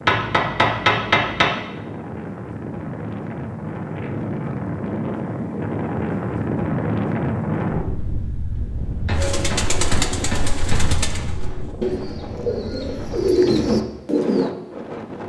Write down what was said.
(no speech)